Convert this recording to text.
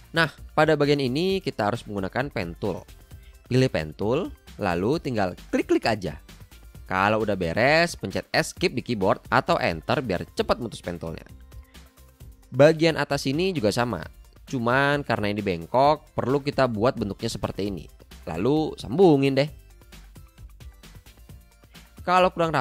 Nah, pada bagian ini kita harus menggunakan pen tool. Pilih pen tool, lalu tinggal klik-klik aja. Kalau udah beres, pencet escape di keyboard atau enter biar cepat mutus pen toolnya. Bagian atas ini juga sama, cuman karena ini bengkok, perlu kita buat bentuknya seperti ini. Lalu sambungin deh. Kalau kurang